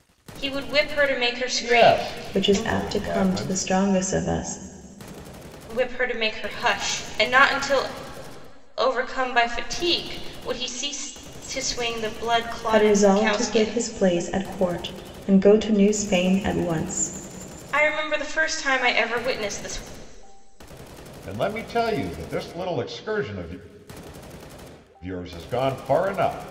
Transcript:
He would whip her to make her scream. Which is apt to come to the strongest of us. Whip her to make her hush, and not until overcome by fatigue would he cease to swing the blood-clotted cowskin. But resolved to give his place at court, and go to New Spain at once. I remember the first time I ever witnessed this. And let me tell you that this little excursion of yours has gone far enough.